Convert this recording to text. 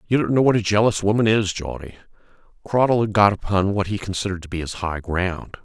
You don't know what a jealous woman is, Geordie. Cradle had got upon what he considered to be his high ground.